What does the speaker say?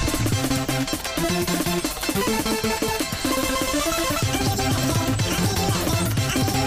(no speech)